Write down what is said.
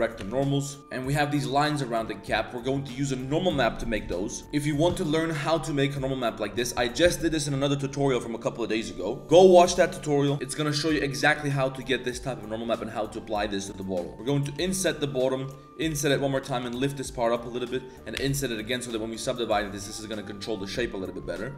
correct the normals, and we have these lines around the cap. We're going to use a normal map to make those. If you want to learn how to make a normal map like this, I just did this in another tutorial from a couple of days ago. Go watch that tutorial. It's going to show you exactly how to get this type of normal map and how to apply this to the bottom. We're going to inset the bottom, inset it one more time and lift this part up a little bit, and inset it again so that when we subdivide this is going to control the shape a little bit better.